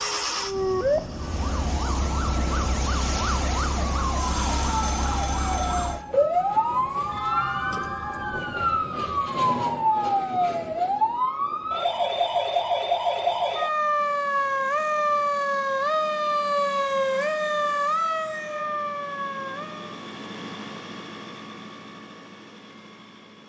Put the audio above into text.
(no speech)